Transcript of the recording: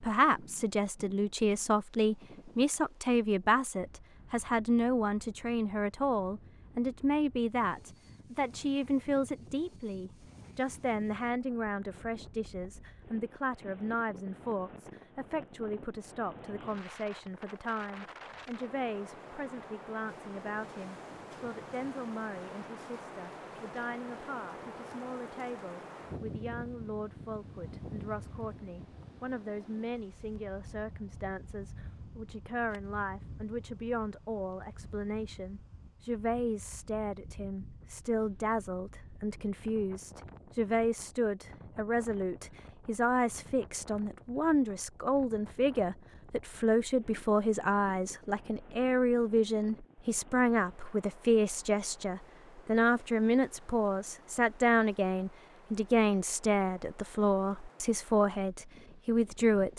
"Perhaps," suggested Lucia softly, "Miss Octavia Bassett has had no one to train her at all, and it may be that she even feels it deeply." Just then the handing round of fresh dishes and the clatter of knives and forks effectually put a stop to the conversation for the time, and Gervase, presently glancing about him, saw that Denzil Murray and his sister were dining apart at a smaller table with young Lord Fulkwood and Ross Courtney, one of those many singular circumstances which occur in life and which are beyond all explanation. Gervase stared at him, still dazzled and confused. Gervase stood, irresolute, his eyes fixed on that wondrous golden figure that floated before his eyes like an aerial vision. He sprang up with a fierce gesture, then after a minute's pause sat down again and again stared at the floor. His forehead, he withdrew it